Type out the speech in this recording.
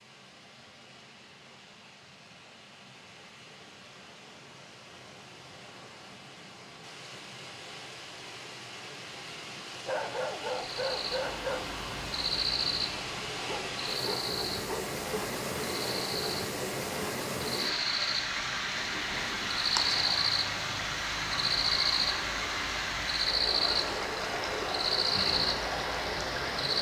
(no speech)